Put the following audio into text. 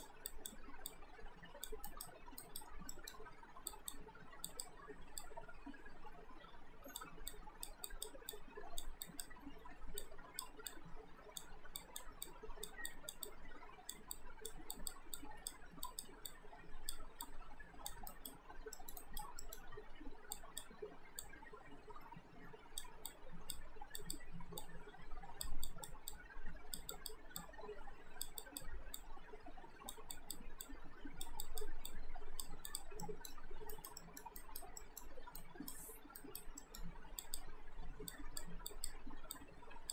(no speech)